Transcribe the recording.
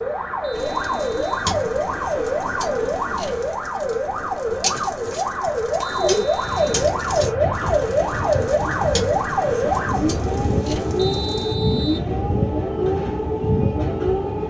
(no speech)